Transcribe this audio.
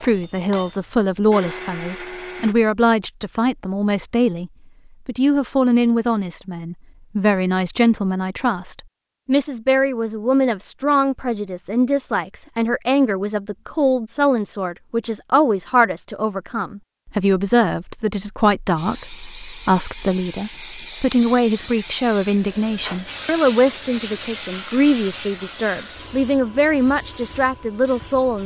True, the hills are full of lawless fellows, and we are obliged to fight them almost daily, but you have fallen in with honest men, very nice gentlemen, I trust." Mrs. Barry was a woman of strong prejudice and dislikes, and her anger was of the cold, sullen sort, which is always hardest to overcome. "Have you observed that it is quite dark?" asked the leader, putting away his brief show of indignation. Marilla whisked into the kitchen, grievously disturbed, leaving a very much distracted little soul